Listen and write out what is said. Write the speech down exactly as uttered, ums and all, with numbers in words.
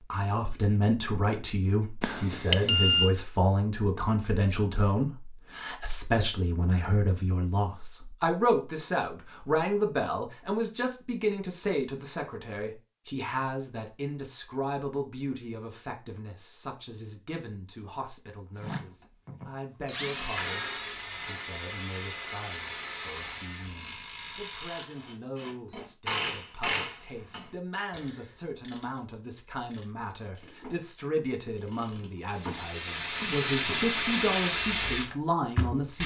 I often meant to write to you, he said, his voice falling to a confidential tone, especially when I heard of your loss. I wrote this out, rang the bell, and was just beginning to say to the secretary, she has that indescribable beauty of effectiveness such as is given to hospital nurses. I beg your pardon, he said, and there was silence for a few minutes. The present low state of public taste demands a certain amount of this kind of matter distributed among the advertising. Was his fifty dollar suitcase lying on the seat?